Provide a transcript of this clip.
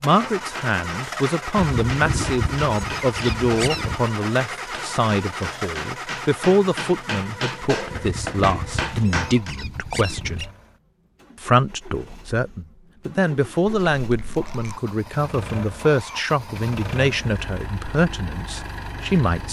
Margaret's hand was upon the massive knob of the door upon the left side of the hall before the footman had put this last indignant question. Front door, certain. But then, before the languid footman could recover from the first shock of indignation at her impertinence, she might